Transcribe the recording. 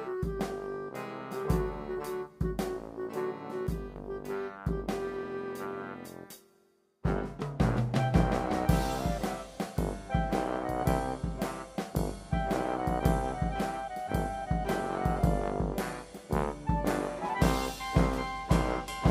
(no speech)